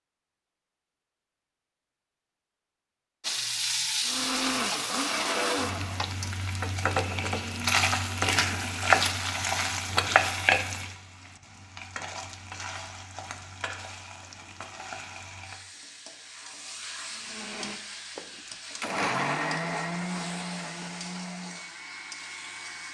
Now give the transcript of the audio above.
(no speech)